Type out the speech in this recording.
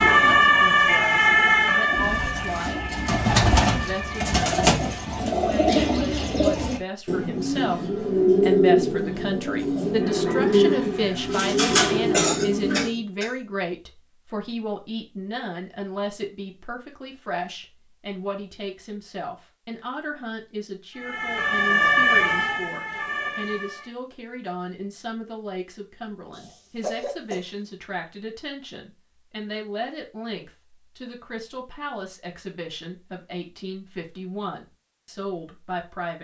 Let's close your eyes again. But always lie to the best of your ability. Always wish what's best for himself and best for the country. The destruction of fish by this animal is indeed very great, for he will eat none unless it be perfectly fresh and what he takes himself. An otter hunt is a cheerful and inspiriting sport, and it is still carried on in some of the lakes of Cumberland. His exhibitions attracted attention, and they led at length to the Crystal Palace Exhibition of 1851, sold by private